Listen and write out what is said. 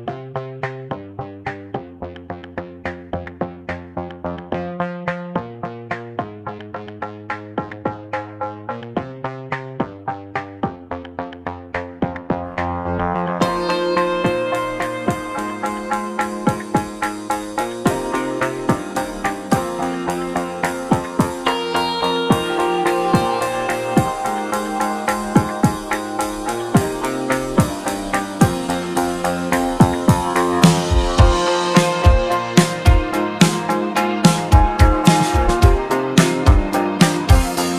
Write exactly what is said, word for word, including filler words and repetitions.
(no speech)